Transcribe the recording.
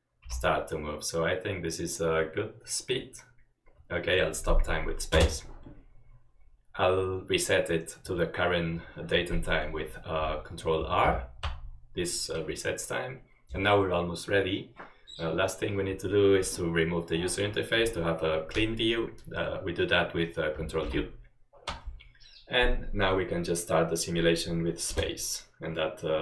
start to move. So I think this is a good speed. Okay, I'll stop time with space. I'll reset it to the current date and time with Control R. This resets time. And now we're almost ready. Last thing we need to do is to remove the user interface to have a clean view. We do that with Control U. And now we can just start the simulation with space. And that